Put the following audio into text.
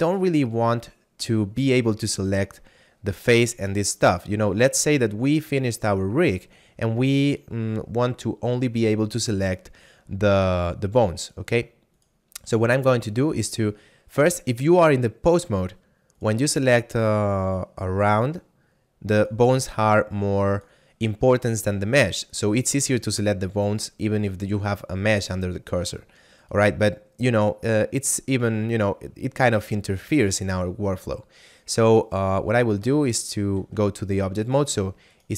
don't really want to be able to select the face and this stuff. You know, let's say that we finished our rig and we want to only be able to select the bones, okay? So what I'm going to do is to, first, if you are in the pose mode, when you select a round, the bones are more important than the mesh. So it's easier to select the bones even if you have a mesh under the cursor. All right, but you know, it's even, you know, it kind of interferes in our workflow. So what I will do is to go to the object mode. So